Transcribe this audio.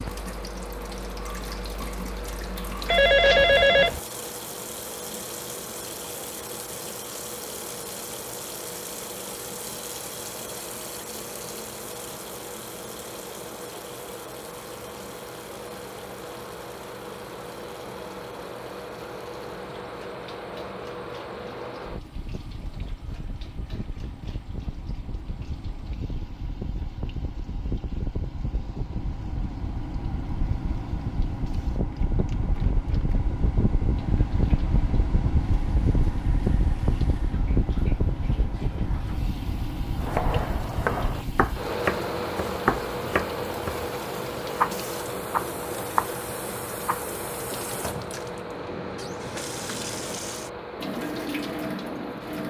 (no speech)